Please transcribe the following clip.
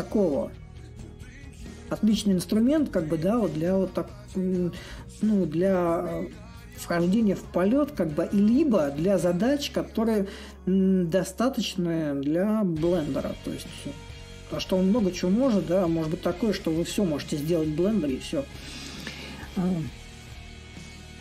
такого. Отличный инструмент, как бы, да, вот для вот так, ну, для вхождения в полет, как бы, и либо для задач, которые достаточны для блендера. То есть, что он много чего может, да, может быть такое, что вы все можете сделать в блендере, и все.